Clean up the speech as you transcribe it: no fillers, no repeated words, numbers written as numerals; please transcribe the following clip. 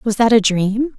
Was that a dream?